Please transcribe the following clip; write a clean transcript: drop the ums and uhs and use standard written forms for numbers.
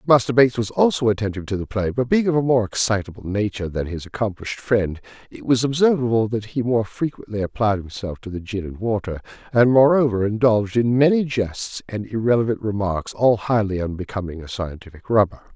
Master Bates was also attentive to the play, but being of a more excitable nature than his accomplished friend, it was observable that he more frequently applied himself to the gin and water, and moreover indulged in many jests and irrelevant remarks, all highly unbecoming a scientific rubber.